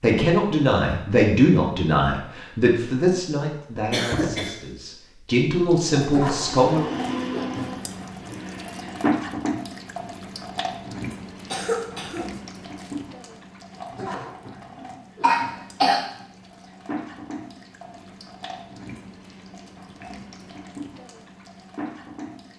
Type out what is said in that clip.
They cannot deny, they do not deny, that for this night they are sisters, gentle or simple, scholar.